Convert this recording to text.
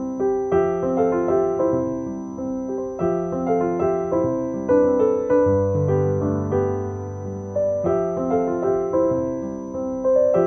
(no speech)